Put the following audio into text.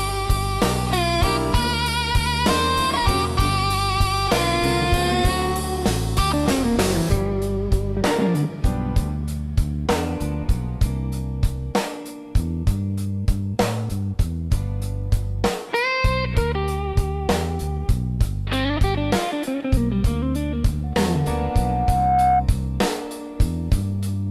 (no speech)